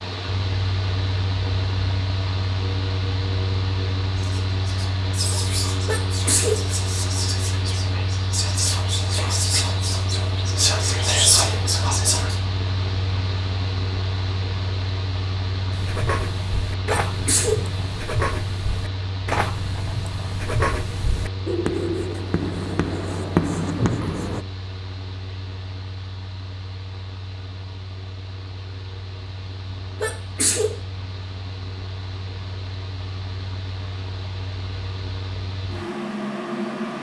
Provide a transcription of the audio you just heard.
(no speech)